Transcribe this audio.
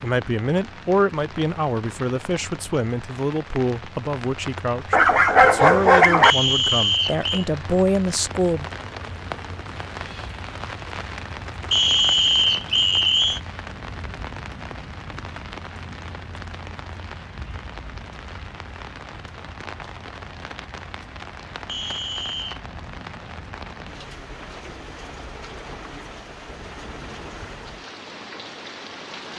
It might be a minute, or it might be an hour before the fish would swim into the little pool above which he crouched. Sooner or later, one would come. There ain't a boy in the school.